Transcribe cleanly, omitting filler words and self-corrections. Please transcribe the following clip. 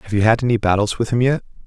Have you had any battles with him yet?